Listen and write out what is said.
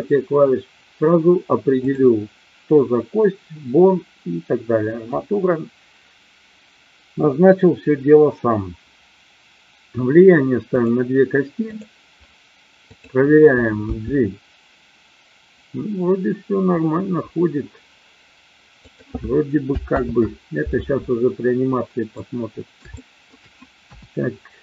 Я клавиш сразу определю, что за кость, бон и так далее. Арматура назначил все дело сам. Влияние ставим на 2 кости. Проверяем дверь. Ну, вроде все нормально ходит. Вроде бы как бы. Это сейчас уже при анимации посмотрим. Так.